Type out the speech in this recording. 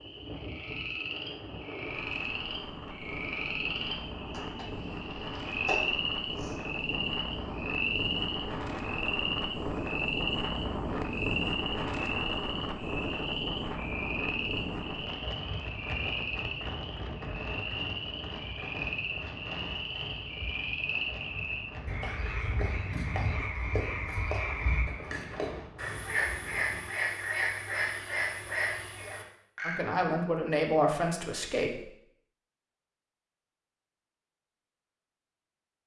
An island would enable our friends to escape.